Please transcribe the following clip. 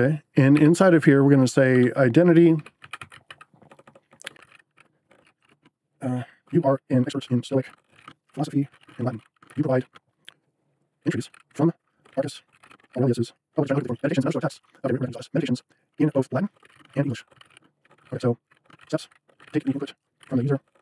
Okay, and inside of here, we're going to say identity. You are an expert in Stoic philosophy and Latin. You provide entries from Marcus Aurelius's published meditations and other texts of meditations in both Latin and English. Okay, so steps: take the input from the user,